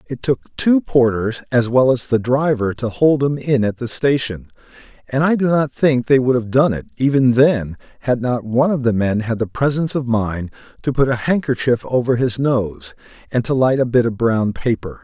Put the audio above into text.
It took 2 porters as well as the driver to hold him in at the station, and I do not think they would have done it, even then, had not one of the men had the presence of mind to put a handkerchief over his nose and to light a bit of brown paper.